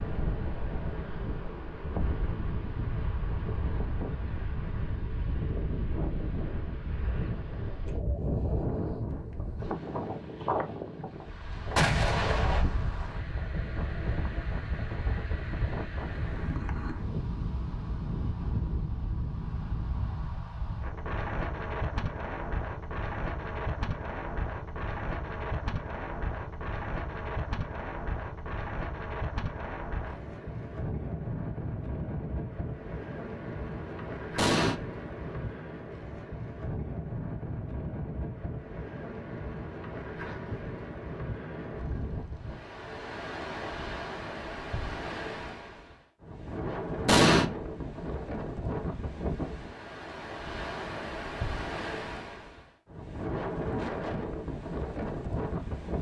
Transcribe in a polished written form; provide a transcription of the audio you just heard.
(no speech)